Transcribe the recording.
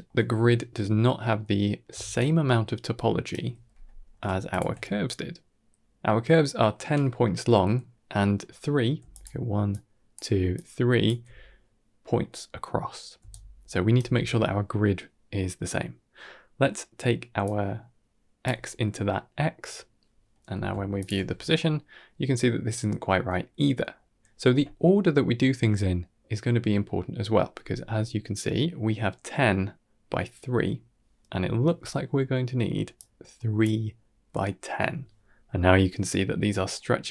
the grid does not have the same amount of topology as our curves did. Our curves are 10 points long and 3, 1, 2, 3 points across. So we need to make sure that our grid is the same. Let's take our X into that X. And now when we view the position, you can see that this isn't quite right either. So the order that we do things in is going to be important as well, because as you can see, we have 10 by 3, and it looks like we're going to need 3 by 10. And now you can see that these are stretching